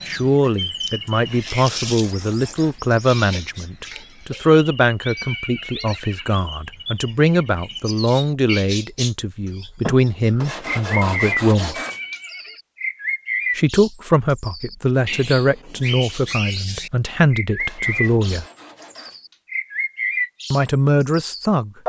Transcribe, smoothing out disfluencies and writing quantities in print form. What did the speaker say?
Surely it might be possible, with a little clever management, to throw the banker completely off his guard, and to bring about the long-delayed interview between him and Margaret Wilmot. She took from her pocket the letter direct to Norfolk Island and handed it to the lawyer. Might a murderous thug